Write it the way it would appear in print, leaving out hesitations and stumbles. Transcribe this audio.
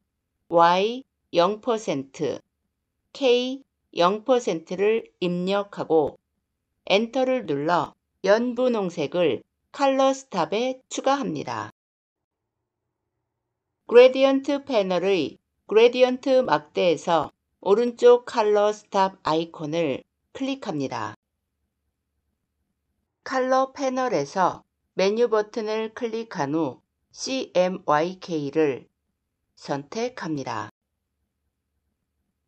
Y 0%, K 0%를 입력하고 엔터를 눌러 연분홍색을 컬러 스탑에 추가합니다. 그레디언트 패널의 그레디언트 막대에서 오른쪽 컬러 스탑 아이콘을 클릭합니다. 컬러 패널에서 메뉴 버튼을 클릭한 후 CMYK를 선택합니다.